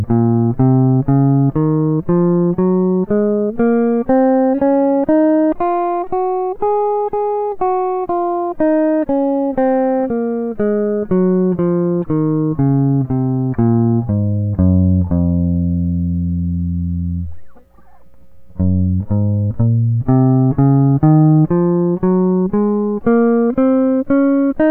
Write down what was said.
(no speech)